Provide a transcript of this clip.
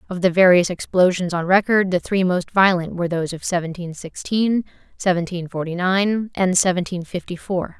Of the various explosions on record, the three most violent were those of 1716, 1749, and 1754.